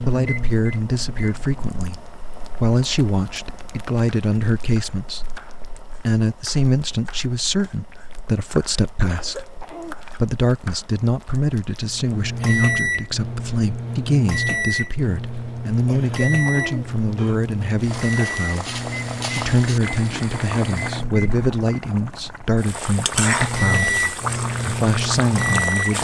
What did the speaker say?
The light appeared and disappeared frequently, while as she watched, it glided under her casements, and at the same instant she was certain that a footstep passed. But the darkness did not permit her to distinguish any object except the flame. She gazed, it disappeared, and the moon again emerging from the lurid and heavy thundercloud, she turned her attention to the heavens, where the vivid lightnings darted from cloud to cloud, and flashed silently on the wood